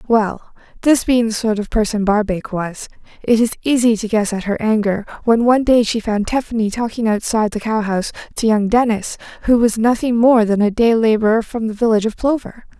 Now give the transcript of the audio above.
Well, this being the sort of person Barbaik was, it is easy to guess at her anger when one day she found Tiffany talking outside the cowhouse to young Dennis, who was nothing more than a day laborer from the village of Plover.